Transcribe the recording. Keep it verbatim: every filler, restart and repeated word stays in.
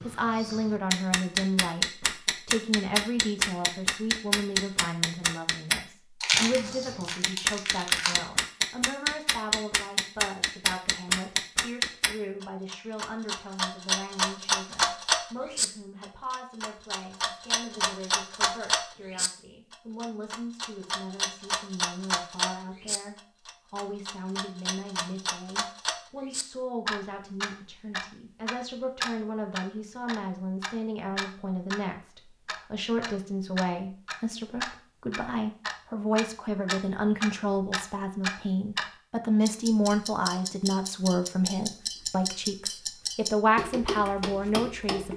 His eyes lingered on her in the dim light, taking in every detail of her sweet womanly refinement and loveliness, and with difficulty he choked back a groan. A murmurous babble of life buzzed about the hamlet, pierced through by the shrill undertones of the wrangling children, most of whom had paused in their play to scan the visitors with covert curiosity. When one listens to its never-ceasing murmur far out there, always sounding at midnight and midday, one's soul goes out to meet eternity. As Esterbrook turned one of them, he saw Magdalen standing out on the point of the next, a short distance away. "Esterbrook, goodbye." Her voice quivered with an uncontrollable spasm of pain, but the misty, mournful eyes did not swerve from his, like cheeks. Yet the waxen pallor bore no trace of